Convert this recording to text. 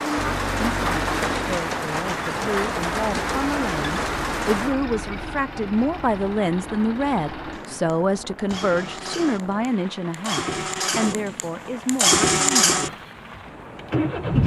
The blue and red upon the lens, the blue was refracted more by the lens than the red, so as to converge sooner by 1.5 inches, and therefore is more refracted.